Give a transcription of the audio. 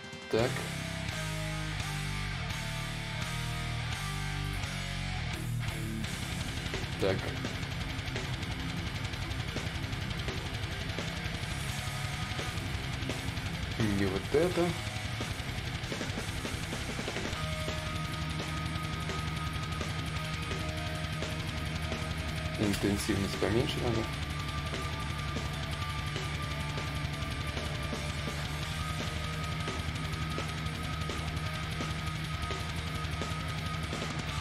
deck. Deck. И вот это. Интенсивность поменьше надо.